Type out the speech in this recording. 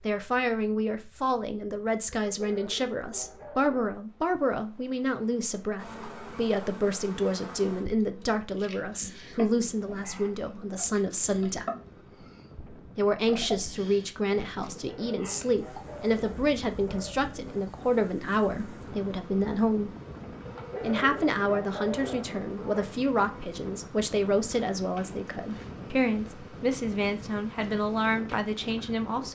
They are firing, we are falling, and the red skies rend and shiver us. Barbara, Barbara, we may not loose a breath. Be at the bursting doors of doom, and in the dark deliver us, who loosen the last window on the sun of sudden death. They were anxious to reach Granite House to eat and sleep, and if the bridge had been constructed in a quarter of an hour, they would have been at home. In half an hour the hunters returned with a few rock pigeons, which they roasted as well as they could. Parents, Mrs. Vanstone had been alarmed by the change in him also.